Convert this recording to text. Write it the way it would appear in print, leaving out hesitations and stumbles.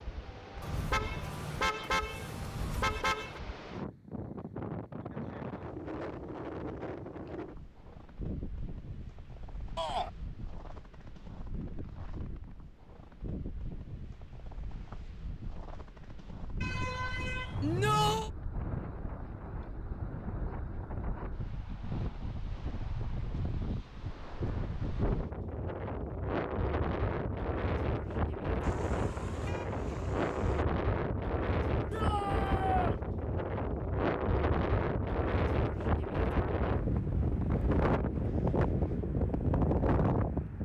No!